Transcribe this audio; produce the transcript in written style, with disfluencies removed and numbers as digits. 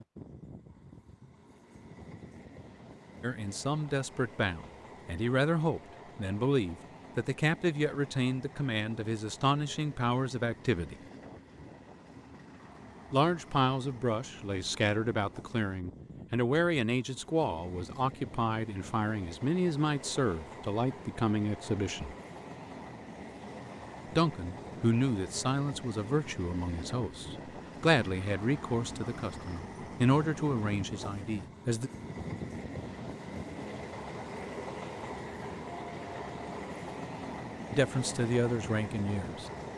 in some desperate bound, and he rather hoped than believed that the captive yet retained the command of his astonishing powers of activity. Large piles of brush lay scattered about the clearing, and a wary and aged squaw was occupied in firing as many as might serve to light the coming exhibition. Duncan, who knew that silence was a virtue among his hosts, gladly had recourse to the customer in order to arrange his ID. As the deference to the other's rank and years,